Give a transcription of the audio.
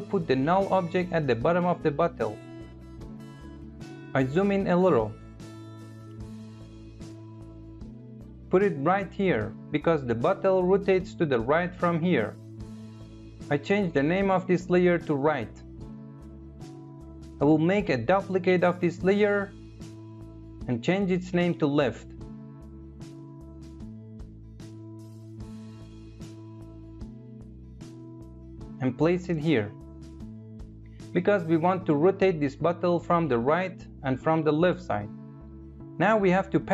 put the null object at the bottom of the bottle. I zoom in a little. Put it right here, because the bottle rotates to the right from here. I change the name of this layer to right. I will make a duplicate of this layer and change its name to left. And place it here. Because we want to rotate this bottle from the right and from the left side. Now we have to